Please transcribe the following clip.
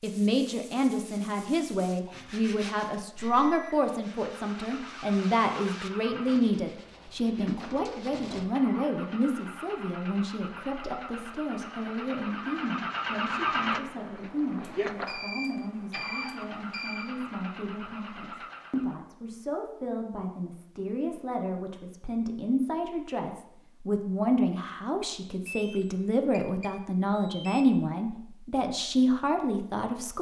If Major Anderson had his way, we would have a stronger force in Fort Sumter, and that is greatly needed. She had been quite ready to run away with Mrs. Sylvia when she had crept up the stairs earlier in the evening. Then she found herself with a note from a tall man whose white hair and kindly smile gave her confidence. Her thoughts were so filled by the mysterious letter which was pinned inside her dress, with wondering how she could safely deliver it without the knowledge of anyone, that she hardly thought of school.